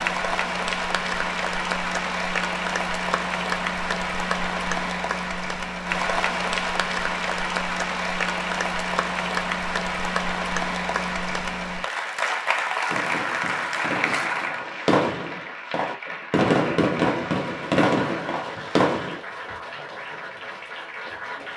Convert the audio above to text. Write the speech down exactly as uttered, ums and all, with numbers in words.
(no speech)